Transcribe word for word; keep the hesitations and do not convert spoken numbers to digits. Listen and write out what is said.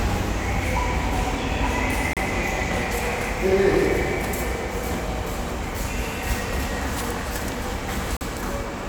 (no speech)